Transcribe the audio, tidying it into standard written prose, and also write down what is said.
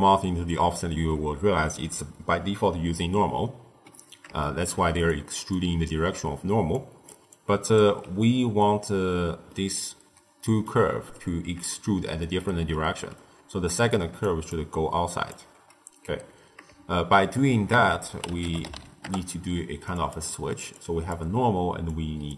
mouse into the offset, you will realize it's by default using normal. That's why they're extruding the direction of normal. But we want this two curve to extrude at a different direction. So the second curve should go outside. Okay. By doing that, we need to do a kind of a switch. So we have a normal and we need